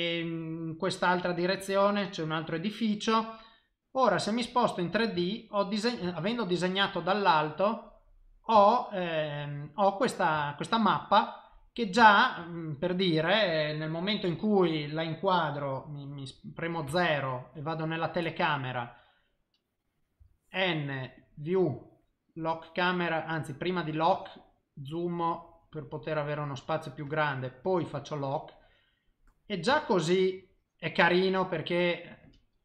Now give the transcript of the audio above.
e in quest'altra direzione c'è un altro edificio. Ora se mi sposto in 3D, avendo disegnato dall'alto, ho questa mappa che già, per dire, nel momento in cui la inquadro, mi premo 0 e vado nella telecamera, N, view, lock camera, anzi prima di lock, zoom per poter avere uno spazio più grande, poi faccio lock, e già così è carino perché